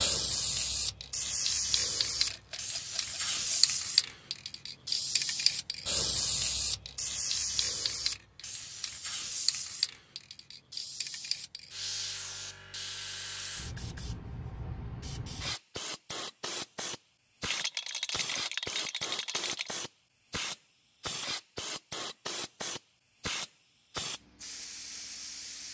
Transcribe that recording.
(no speech)